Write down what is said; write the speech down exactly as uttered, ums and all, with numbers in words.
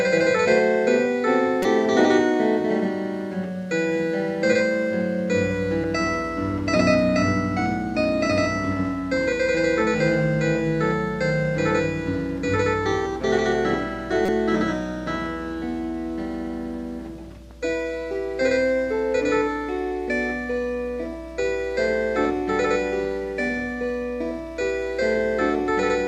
(no speech)